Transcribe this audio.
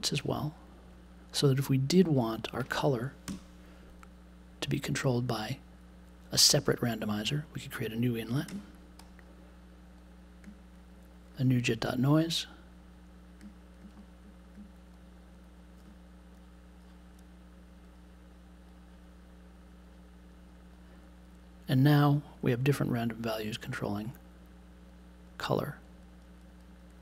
as well, so that if we did want our color to be controlled by a separate randomizer, we could create a new inlet, a new jet.noise, and now we have different random values controlling color